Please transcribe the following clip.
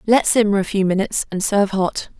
Let simmer a few minutes and serve hot.